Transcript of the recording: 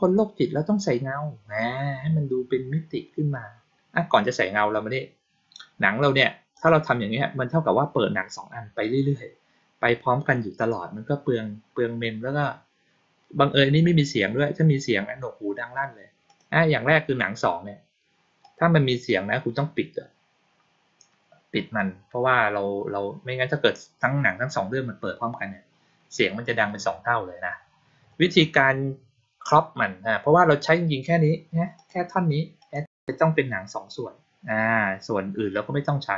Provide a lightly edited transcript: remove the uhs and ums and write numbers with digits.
คนโรคจิตเราต้องใส่เงาให้มันดูเป็นมิติขึ้นมาก่อนจะใส่เงาเราไม่ได้หนังเราเนี่ยถ้าเราทำอย่างนี้มันเท่ากับว่าเปิดหนัง2 อันไปเรื่อยๆไปพร้อมกันอยู่ตลอดมันก็เปลืองเมมแล้วก็บังเอิญนี่ไม่มีเสียงด้วยถ้ามีเสียงหนวกหูดังลั่นเลยอย่างแรกคือหนัง2เนี่ยถ้ามันมีเสียงนะคุณต้องปิดมันเพราะว่าเราไม่งั้นถ้าเกิดทั้งหนังทั้ง2เรื่องมันเปิดพร้อมกันเนี่ยเสียงมันจะดังเป็น2 เท่าเลยนะวิธีการครอปมันเพราะว่าเราใช้จริงๆแค่นี้แค่ท่อนนี้จะต้องเป็นหนัง2 ส่วนส่วนอื่นเราก็ไม่ต้องใช้